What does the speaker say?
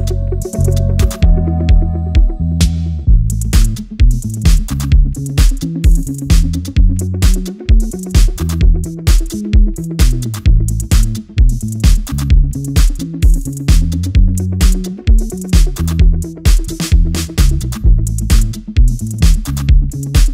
(no speech)